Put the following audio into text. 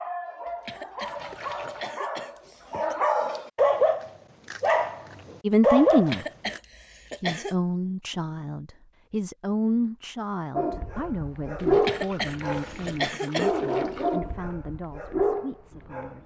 Even thinking of his own child. His own child. I know when he was 4 when he came into the nursery and found the dolls with sweets upon their